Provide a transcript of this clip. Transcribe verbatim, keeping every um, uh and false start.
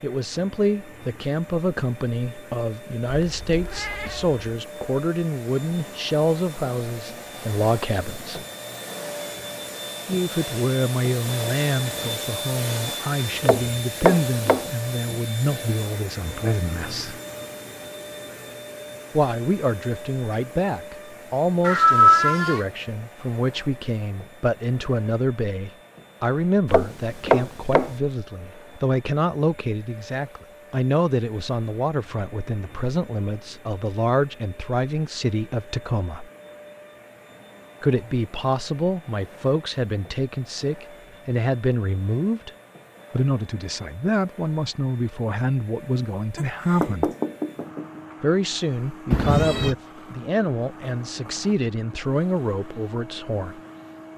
It was simply the camp of a company of United States soldiers quartered in wooden shells of houses and log cabins. If it were my own land, thought the home, I should be independent, and there would not be all this unpleasantness. Why, we are drifting right back, almost in the same direction from which we came, but into another bay. I remember that camp quite vividly, though I cannot locate it exactly. I know that it was on the waterfront within the present limits of the large and thriving city of Tacoma. Could it be possible my folks had been taken sick and had been removed? But in order to decide that, one must know beforehand what was going to happen. Very soon, we caught up with the animal and succeeded in throwing a rope over its horn.